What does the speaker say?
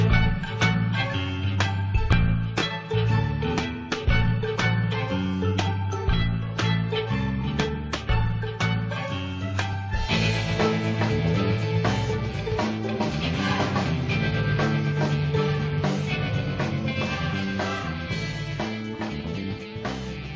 (no speech)